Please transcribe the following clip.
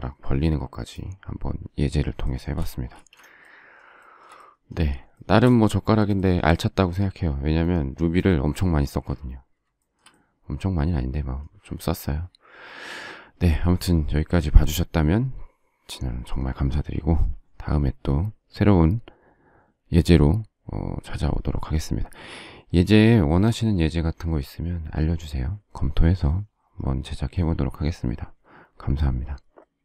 손가락 벌리는 것까지 한번 예제를 통해서 해봤습니다. 네, 나름 뭐 젓가락인데 알찼다고 생각해요. 왜냐면 루비를 엄청 많이 썼거든요. 엄청 많이는 아닌데 막 좀 썼어요. 네, 아무튼 여기까지 봐주셨다면 저는 정말 감사드리고 다음에 또 새로운 예제로 찾아오도록 하겠습니다. 예제 원하시는 예제 같은 거 있으면 알려주세요. 검토해서 한번 제작해 보도록 하겠습니다. 감사합니다.